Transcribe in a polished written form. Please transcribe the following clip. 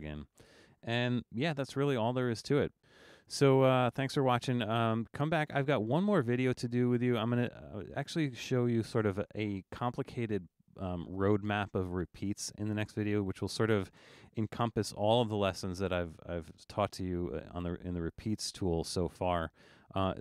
again. And yeah, that's really all there is to it. So thanks for watching. Come back. I've got one more video to do with you. I'm going to actually show you sort of a complicated roadmap of repeats in the next video, which will sort of encompass all of the lessons that I've taught to you in the repeats tool so far.